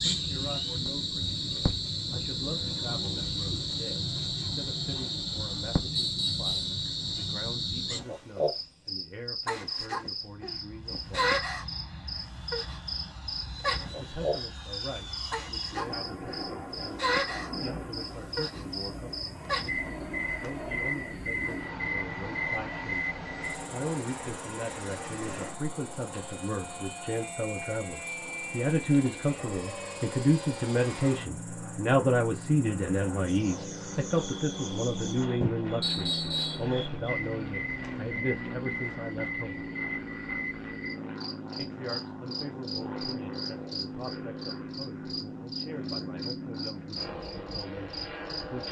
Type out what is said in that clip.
Since Iraq or no British road, I should love to travel that road today, instead of sitting before a Massachusetts fire, with the ground deep under snow, and the air full of 30 or 40 degrees of fog. The pessimists are right, which the average is. The optimists are certainly more comfortable. Don't be only because of road flashing. My own weakness in that direction is a frequent subject of mirth with chance fellow travelers. The attitude is comfortable and conducive to meditation. Now that I was seated and at my ease, I felt that this was one of the New England luxuries, almost without knowing it, I had missed ever since I left home. Patriarch's unfavorable opinion as to the prospects of the post was shared by my hopeful young people,